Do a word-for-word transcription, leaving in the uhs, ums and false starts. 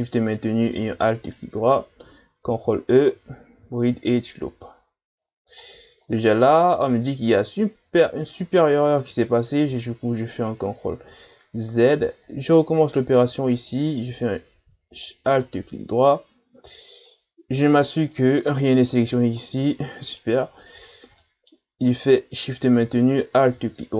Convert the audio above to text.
Shift maintenu et un Alt et clic droit. contrôle E, read each loop. Déjà là, on me dit qu'il y a super, une super erreur qui s'est passée. Du coup, je fais un contrôle Z. Je recommence l'opération ici. Je fais un Alt et clic droit. Je m'assure que rien n'est sélectionné ici. Super. Il fait Shift maintenu, Alt et clic droit.